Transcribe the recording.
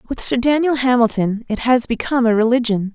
With Sir Daniel Hamilton, it has become a religion.